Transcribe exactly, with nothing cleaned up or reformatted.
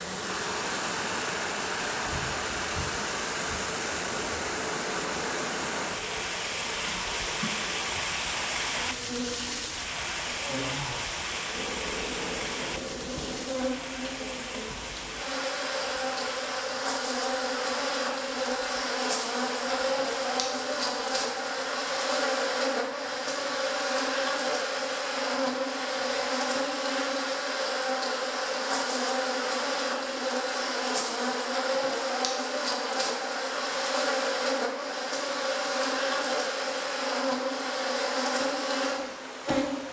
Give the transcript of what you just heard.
(no speech)